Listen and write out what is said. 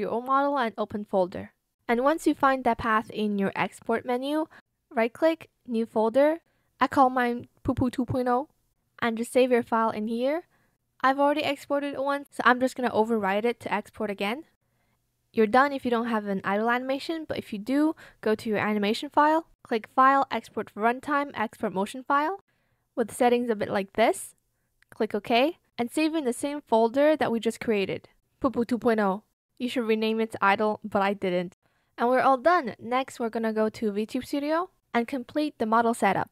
your own model and open folder. And once you find that path in your export menu, right-click, new folder. I call mine Poo-Poo 2.0, and just save your file in here. I've already exported it once, so I'm just going to overwrite it to export again. You're done if you don't have an idle animation, but if you do, go to your animation file, click File, Export for Runtime, Export Motion File, with settings a bit like this. Click OK, and save in the same folder that we just created, Poo-Poo 2.0. You should rename it to idle, but I didn't. And we're all done. Next, we're going to go to VTube Studio and complete the model setup.